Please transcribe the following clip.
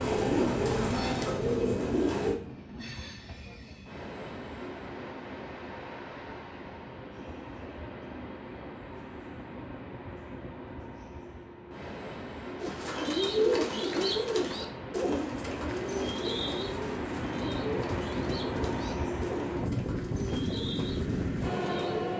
(no speech)